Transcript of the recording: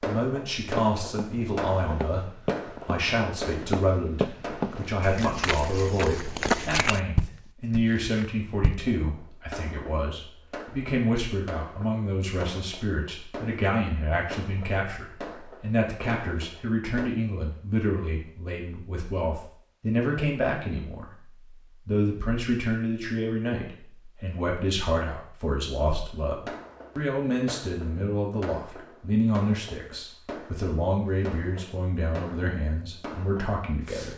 The moment she casts an evil eye on her, I shall speak to Roland, which I had much rather avoid. At length, in the year 1742, I think it was, it became whispered about among those restless spirits that a galleon had actually been captured, and that the captors had returned to England literally laden with wealth. They never came back anymore, though the prince returned to the tree every night and wept his heart out for his lost love. 3 old men stood in the middle of the loft, leaning on their sticks, with their long gray beards flowing down over their hands, and were talking together.